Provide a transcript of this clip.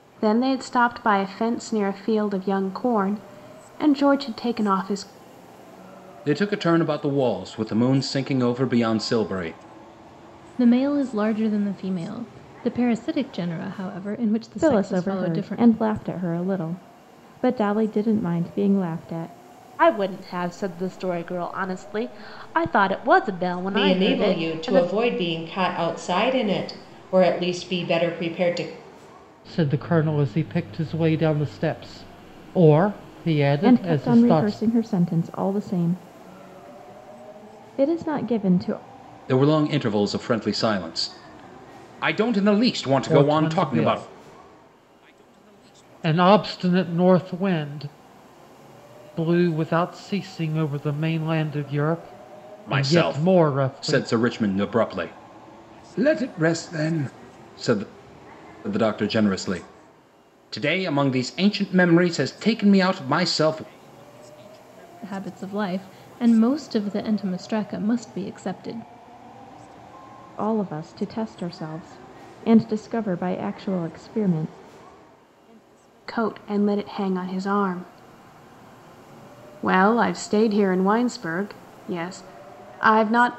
Then they had stopped by a fence near a field of young corn, and George had taken off his... They took a turn about the walls, with the moon sinking over beyond Silbury. The male is larger than the female. The parasitic genera, however, in which the sexes follow different... and laughed at her a little. But Dolly didn't mind being laughed at. I wouldn't have, said the Story Girl honestly. I thought it was a bell when I heard it. Enable you to avoid being caught outside in it, or at least be better prepared to... said the Colonel as he picked his way down the steps. Or, he added, and kept on rehearsing her sentence all the same. It is not given to... There were long intervals of friendly silence. I don't in the least want to go on talking about... An obstinate north wind blew without ceasing over the mainland of Europe. Myself, yet more roughly, said Sir Richmond abruptly. Let it rest then, said the doctor generously. Today, among these ancient memories, has taken me out of myself. The habits of life, and most of the entomostraca must be accepted. All of us to test ourselves, and discover by actual experiment. Coat and let it hang on his arm. Well, I've stayed here in Winesburg. Yes, I've not